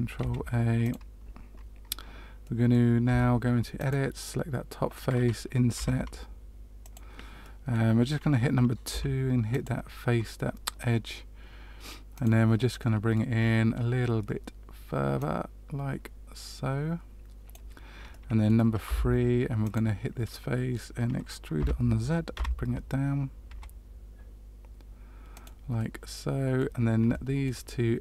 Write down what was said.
Control A. We're going to now go into Edit, select that top face, Inset. We're just going to hit number 2 and hit that face, that edge, and then we're just going to bring it in a little bit further, like so. And then number 3, and we're going to hit this face and extrude it on the Z, bring it down, like so. And then these 2